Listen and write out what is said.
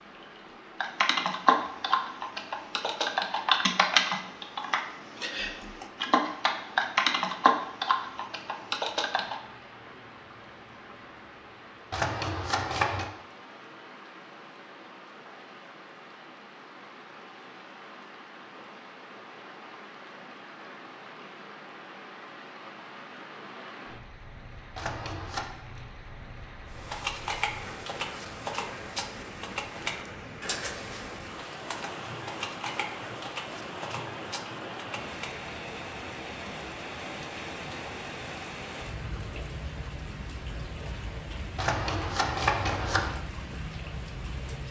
(no speech)